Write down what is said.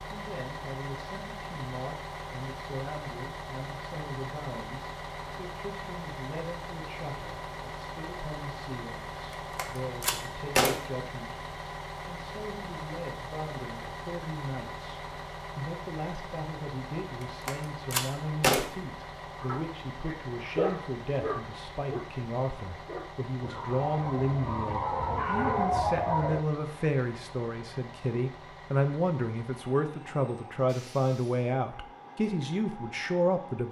Again, having the same mark and its surroundings and some of the bones, Sir Tristram's letter to the chapel that still hung sealed, there to continue judgment. And so he was led bounding 30 knights. And at the last battle that he did was slain Sir Nana's feet, the which he put to a shameful death in despite of King Arthur, for he was drawn Lingeal. You've been set in the middle of a fairy story, said Kitty, and I'm wondering if it's worth the trouble to try to find a way out. Kitty's youth would shore up the